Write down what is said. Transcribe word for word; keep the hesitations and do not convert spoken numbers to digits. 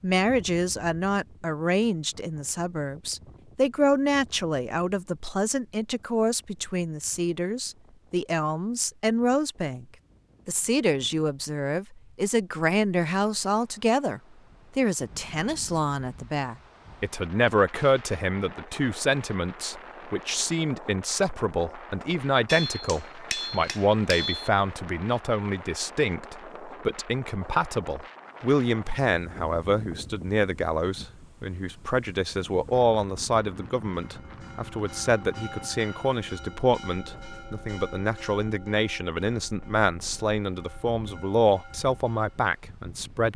Marriages are not arranged in the suburbs. They grow naturally out of the pleasant intercourse between the cedars, the elms, and Rosebank. The Cedars, you observe, is a grander house altogether. There is a tennis lawn at the back. It had never occurred to him that the two sentiments, which seemed inseparable and even identical, might one day be found to be not only distinct, but incompatible. William Penn, however, who stood near the gallows, and whose prejudices were all on the side of the government, afterwards said that he could see in Cornish's deportment nothing but the natural indignation of an innocent man slain under the forms of law. Myself on my back and spread